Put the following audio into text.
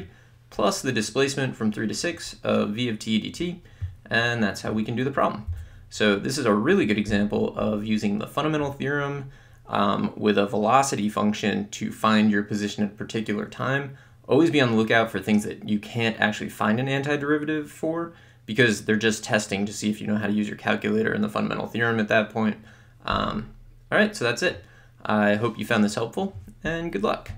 plus the displacement from 3 to 6 of v of t dt, and that's how we can do the problem. So this is a really good example of using the fundamental theorem with a velocity function to find your position at a particular time. Always be on the lookout for things that you can't actually find an antiderivative for, because they're just testing to see if you know how to use your calculator and the fundamental theorem at that point. All right, so that's it. I hope you found this helpful, and good luck.